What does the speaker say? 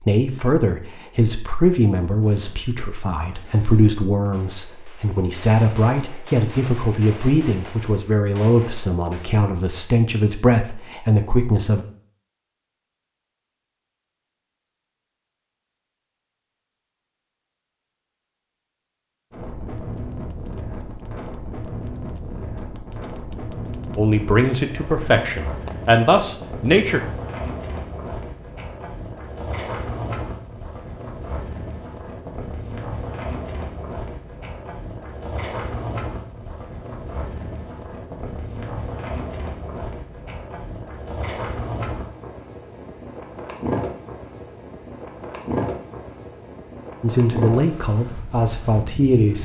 Nay, further, his privy member was putrefied and produced worms, and when he sat upright he had a difficulty of breathing, which was very loathsome on account of the stench of his breath and the quickness of only brings it to perfection, and thus nature into the lake called Asphaltiris.